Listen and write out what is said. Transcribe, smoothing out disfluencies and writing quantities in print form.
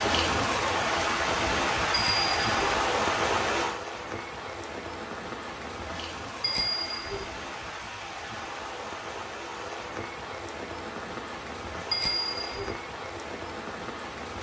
(no speech)